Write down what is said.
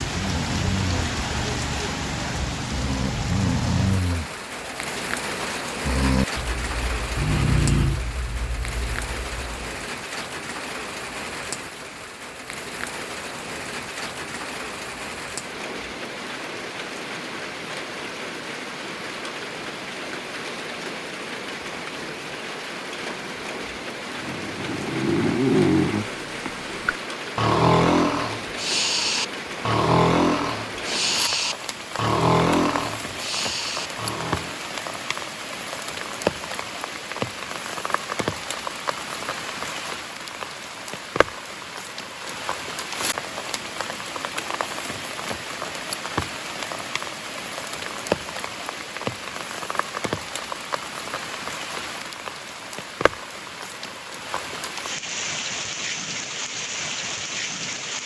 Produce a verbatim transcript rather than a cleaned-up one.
(no speech)